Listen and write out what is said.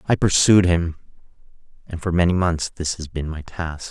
I pursued him, and for many months this has been my task.